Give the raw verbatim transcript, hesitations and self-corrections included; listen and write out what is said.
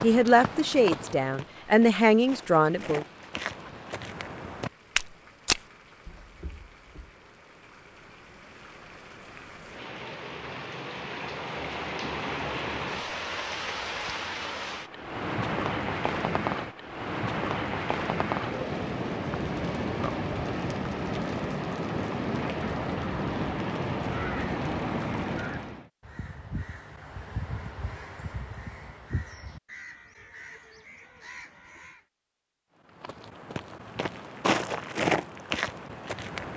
He had left the shades down, and the hangings drawn at both